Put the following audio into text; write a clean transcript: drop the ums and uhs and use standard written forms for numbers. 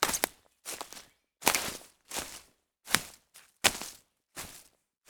(no speech)